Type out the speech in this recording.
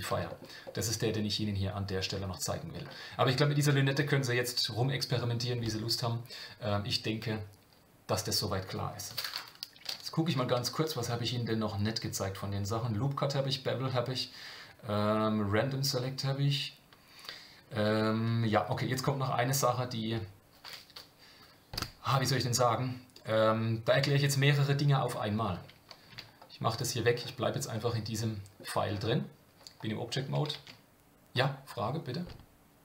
Fire. Das ist der, den ich Ihnen hier an der Stelle noch zeigen will. Aber ich glaube, mit dieser Lünette können Sie jetzt rumexperimentieren, wie Sie Lust haben. Ich denke, dass das soweit klar ist. Jetzt gucke ich mal ganz kurz, was habe ich Ihnen denn noch nicht gezeigt von den Sachen. Loop Cut habe ich, Bevel habe ich, Random Select habe ich. Ja, okay, jetzt kommt noch eine Sache, die, wie soll ich denn sagen, da erkläre ich jetzt mehrere Dinge auf einmal. Ich mache das hier weg, ich bleibe jetzt einfach in diesem File drin, bin im Object Mode. Ja, Frage bitte?